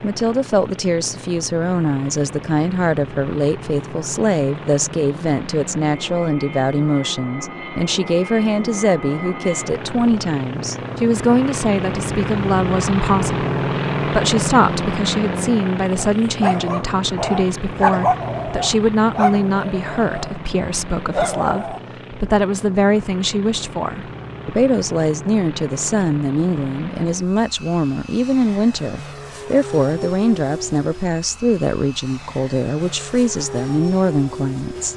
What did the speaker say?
Matilda felt the tears suffuse her own eyes as the kind heart of her late faithful slave thus gave vent to its natural and devout emotions, and she gave her hand to Zebby, who kissed it 20 times. She was going to say that to speak of love was impossible, but she stopped because she had seen by the sudden change in Natasha 2 days before that she would not only not be hurt if Pierre spoke of his love, but that it was the very thing she wished for. Barbados lies nearer to the sun than England and is much warmer, even in winter. Therefore, the raindrops never pass through that region of cold air which freezes them in northern climates.